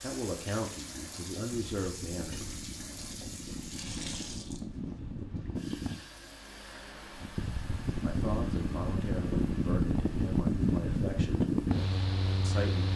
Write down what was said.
That will account for you to the unreserved manner. My thoughts involuntarily converted to him under my affections, inciting